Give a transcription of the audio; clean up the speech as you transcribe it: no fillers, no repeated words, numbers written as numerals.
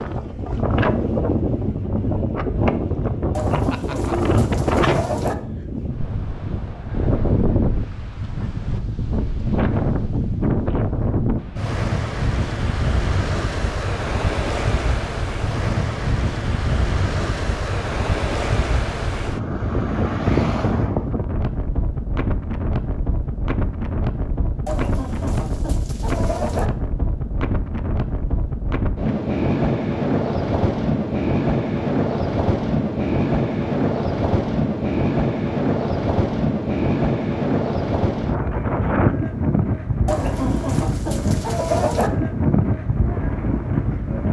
(no speech)